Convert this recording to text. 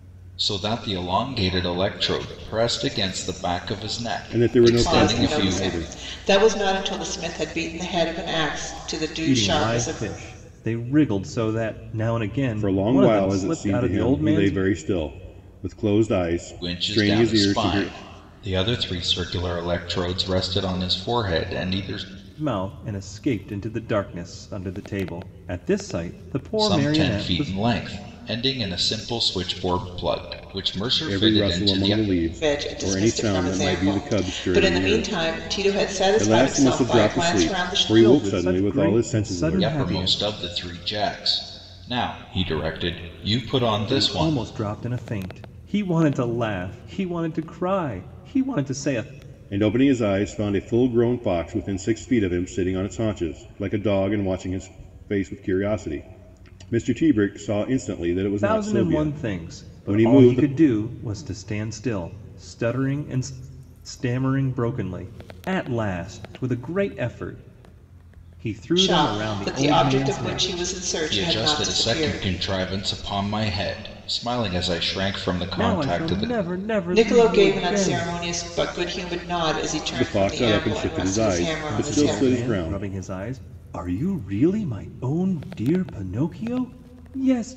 so that the elongated electrode pressed against the back of his neck. And that there were no That was not until the smith had beaten the head of an axe to the due sharpness of fish. They wriggled so that, now and again, for a long while, as it seemed to him, he lay very still, with closed eyes, straining his ears to hear. The other 3 circular electrodes rested on his forehead and either mouth and escaped into the darkness under the table. At this sight, the poor marionette 10 feet in length, ending in a simple switchboard plug, which Mercer fitted into the leaves, or any sound that might be the cubs stirring. But in the meantime, Tito had satisfied himself by a glance around the for he woke suddenly with all his senses alert. The uppermost of the 3 jacks. Now, he directed, you put on this one. He almost dropped in a faint. He wanted to laugh. He wanted to cry. He wanted to say and opening his eyes, found a full-grown fox within 6 feet of him, sitting on its haunches, like a dog, and watching his face with curiosity. Mr. Tebrick saw instantly that it was not Sylvia. 1001 things, but when all he could do was to stand still, stuttering and stammering brokenly. At last, with a great effort, he threw them around the object of which he was in search. He adjusted a second contrivance upon my head, smiling as I shrank from the contact of the... Niccolo gave an unceremonious but good-humored nod as he turned from the anvil and rested his hammer on his head. Rubbing his eyes. Are you really my own dear Pinocchio? Yes,